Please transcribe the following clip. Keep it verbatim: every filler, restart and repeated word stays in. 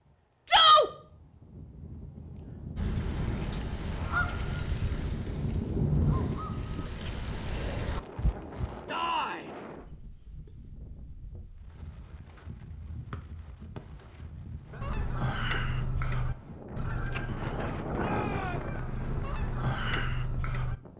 Don't! Die!